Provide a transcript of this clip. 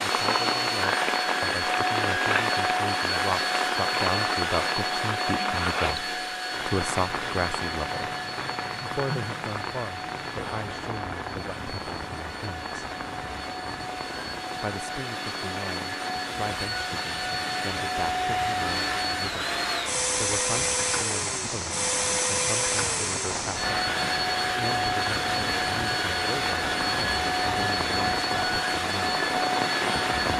Drop down to about 15 feet from the ground, to a soft, grassy level. Before they had gone far, their eyes shone with the wet pebbles in their hands. By the spring of 59, dry bench diggings had extended back 50 miles from the river. There were fronts and settlements, and sometimes the river passed up. Men who did not have a road on the coast, and only one stop was the mouth.